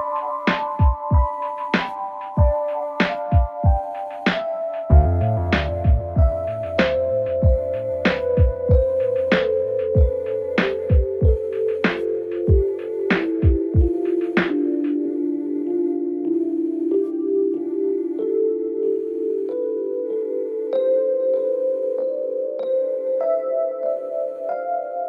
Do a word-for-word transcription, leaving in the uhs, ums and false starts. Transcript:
(no speech)